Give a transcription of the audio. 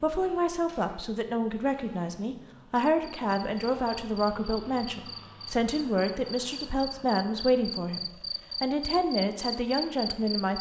Muffling myself up so that no one could recognize me, I hired a cab and drove out to the Rockerbilt mansion, sent in word that Mr. de Pelt's man was waiting for him, and in 10 minutes had the young gentleman in my